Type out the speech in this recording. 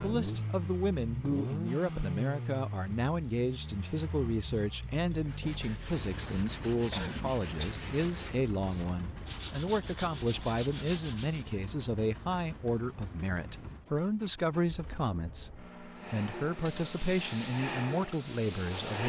The list of the women who, in Europe and America, are now engaged in physical research and in teaching physics in schools and colleges is a long one, and the work accomplished by them is in many cases of a high order of merit. Her own discoveries of comets and her participation in the immortal labors of her